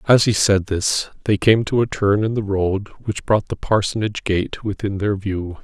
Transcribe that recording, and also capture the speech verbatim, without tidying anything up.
As he said this, they came to a turn in the road which brought the parsonage gate within their view.